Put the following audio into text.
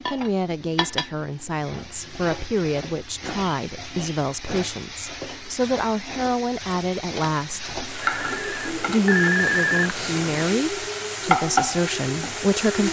Henrietta gazed at her in silence for a period which tried Isabel's patience, so that our heroine added at last, "Do you mean that you're going to be married?" To this assertion, which her